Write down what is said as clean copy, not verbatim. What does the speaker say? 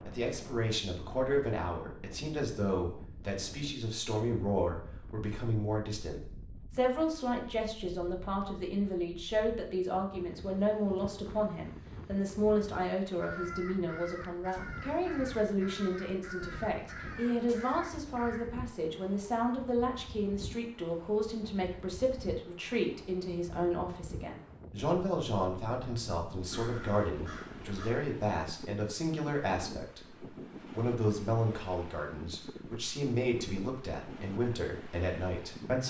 At the expiration of a quarter of an hour, it seemed as though that species of stormy roar were becoming more distant. Several slight gestures on the part of the invalid showed that these arguments were no more lost upon him than the smallest iota of his demeanour was upon Ram. Carrying this resolution into instant effect, he had advanced as far as the passage when the sound of the latch-key in the street door caused him to make a precipitate retreat into his own office again. Jean Valjean found himself in a sort of garden which was very vast and of singular aspect, one of those melancholy gardens which seem made to be looked at in winter and at night.